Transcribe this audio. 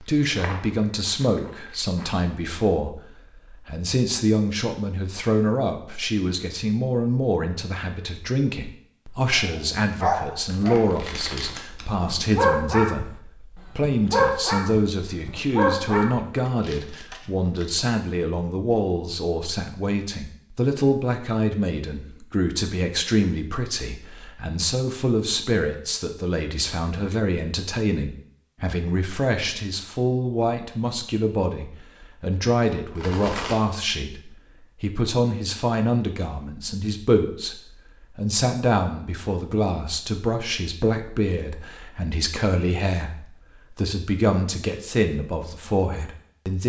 Dusha had begun to smoke some time before, and since the young shopman had thrown her up, she was getting more and more into the habit of drinking. Ushers, advocates and law officers passed hither and thither. Plaintiffs and those of the accused who were not guarded wandered sadly along the walls or sat waiting. The little black-eyed maiden grew to be extremely pretty, and so full of spirits that the ladies found her very entertaining. Having refreshed his full, white, muscular body, and dried it with a rough bath-sheet, he put on his fine undergarments and his boots, and sat down before the glass to brush his black beard and his curly hair, that had begun to get thin above the forehead. In